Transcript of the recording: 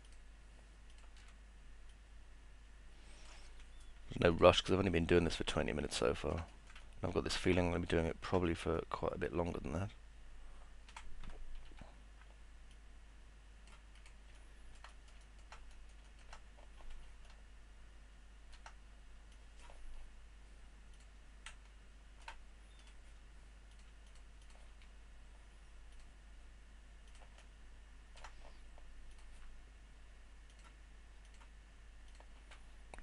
There's no rush because I've only been doing this for 20 minutes so far. And I've got this feeling I'm going to be doing it probably for quite a bit longer than that.